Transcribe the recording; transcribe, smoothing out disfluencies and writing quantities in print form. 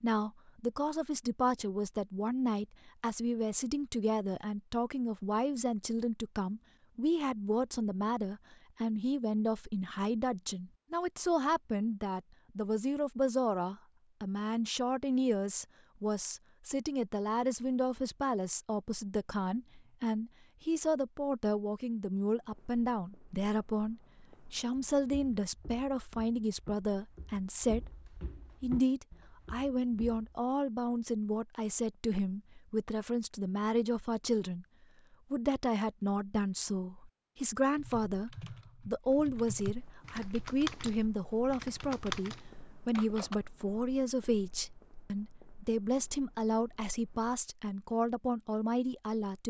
Now, the cause of his departure was that one night, as we were sitting together and talking of wives and children to come, we had words on the matter, and he went off in high dudgeon. Now it so happened that the Wazir of Bassorah, a man short in years, was sitting at the lattice window of his palace opposite the Khan, and he saw the porter walking the mule up and down. Thereupon Shams al-Din despaired of finding his brother and said, "Indeed, I went beyond all bounds in what I said to him with reference to the marriage of our children. Would that I had not done so." His grandfather, the old Wazir, had bequeathed to him the whole of his property when he was but 4 years of age, and they blessed him aloud as he passed and called upon Almighty Allah to